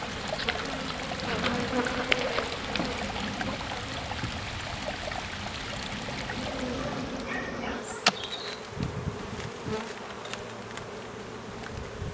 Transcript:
(no speech)